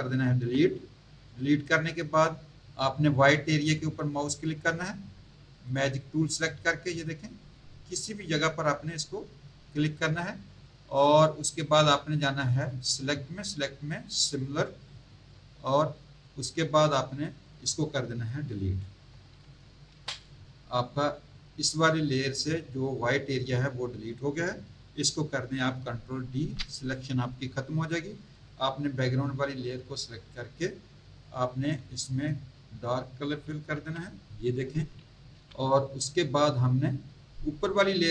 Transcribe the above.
कर देना है डिलीट। डिलीट करने के बाद आपने वाइट एरिया के ऊपर माउस क्लिक करना है, मैजिक टूल सेलेक्ट करके ये देखें किसी भी जगह पर आपने इसको क्लिक करना है और उसके बाद आपने जाना है सिलेक्ट में सिमिलर और उसके बाद आपने इसको कर देना है डिलीट। आपका इस वाली लेयर से जो वाइट एरिया है वो डिलीट हो गया है। इसको कर दें आप कंट्रोल डी, सिलेक्शन आपकी ख़त्म हो जाएगी। आपने बैकग्राउंड वाली लेयर को सिलेक्ट करके आपने इसमें डार्क कलर फिल कर देना है, ये देखें। और उसके बाद हमने ऊपर वाली लेयर